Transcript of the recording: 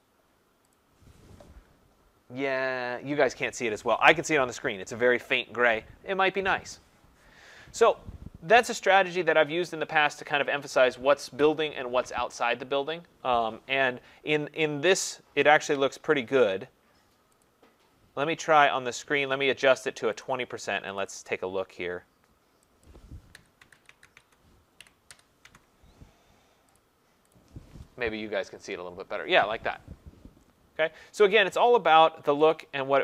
Yeah, you guys can't see it as well. I can see it on the screen. It's a very faint gray. It might be nice. So that's a strategy that I've used in the past to kind of emphasize what's building and what's outside the building. And in this, it actually looks pretty good. Let me try on the screen. Let me adjust it to a 20%, and let's take a look here. Maybe you guys can see it a little bit better. Yeah, like that. Okay. So again, it's all about the look and what